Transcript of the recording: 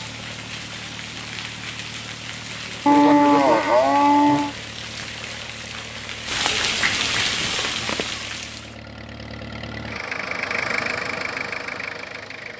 (no speech)